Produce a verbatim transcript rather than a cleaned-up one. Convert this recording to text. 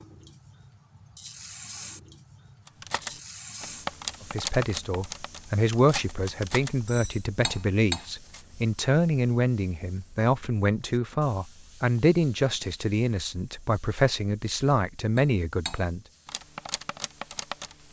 This pedestal and his worshippers had been converted to better beliefs. In turning and rending him they often went too far, and did injustice to the innocent by professing a dislike to many a good plant.